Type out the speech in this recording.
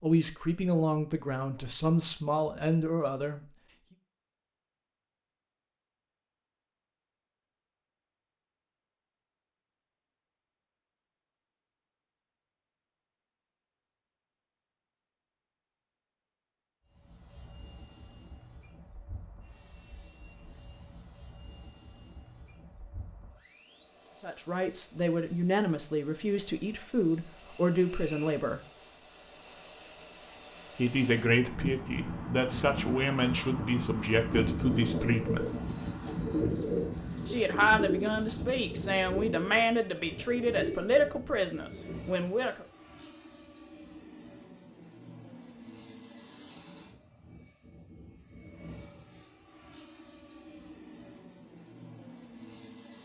always creeping along the ground to some small end or other. Such rights, they would unanimously refuse to eat food or do prison labor. It is a great pity that such women should be subjected to this treatment. She had hardly begun to speak, saying we demanded to be treated as political prisoners, when Whitaker...